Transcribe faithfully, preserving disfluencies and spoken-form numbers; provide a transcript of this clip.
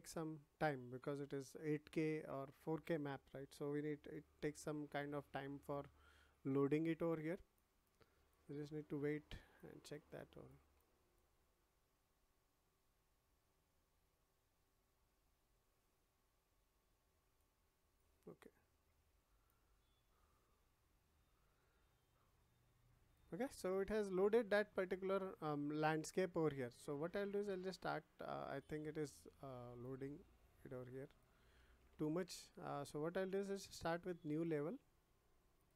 some time because it is eight K or four K map, right? So we need, it takes some kind of time for loading it over here. We just need to wait and check that over. Okay. Okay, so it has loaded that particular um, landscape over here. So what I'll do is I'll just start, uh, I think it is uh, loading it over here too much. Uh, so what I'll do is just start with new level.